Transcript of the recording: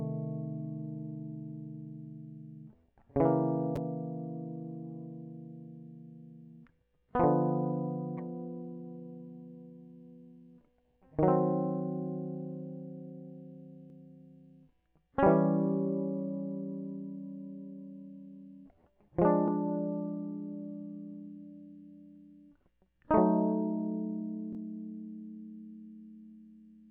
(no speech)